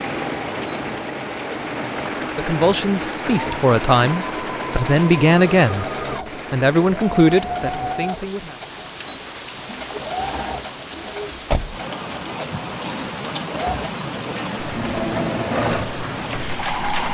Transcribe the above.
The convulsions ceased for a time, but then began again, and everyone concluded that the same thing would happen.